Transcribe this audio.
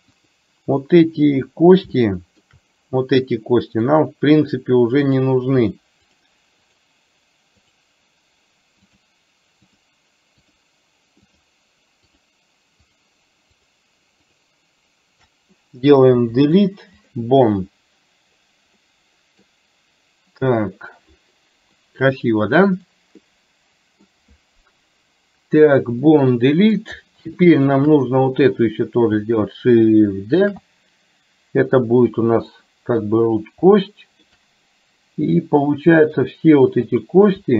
Вот эти кости нам в принципе уже не нужны. Делаем delete bone. Так, красиво, да? Так, bone delete. Теперь нам нужно вот эту еще тоже сделать. Shift-D. Это будет у нас как бы root кость. И получается все вот эти кости